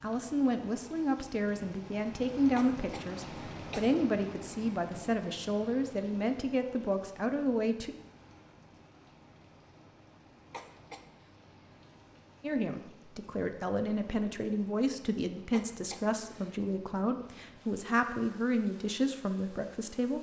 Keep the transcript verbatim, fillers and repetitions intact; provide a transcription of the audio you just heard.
Allison went whistling upstairs and began taking down the pictures, but anybody could see by the set of his shoulders that he meant to get the books out of the way to hear him, declared Ellen in a penetrating voice, to the intense distress of Julia Cloud, who was happily hurrying the dishes from the breakfast table.